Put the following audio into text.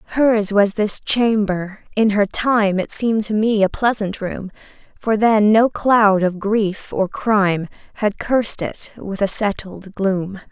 Hers was this chamber. In her time it seemed to me a pleasant room, for then no cloud of grief or crime had cursed it with a settled gloom.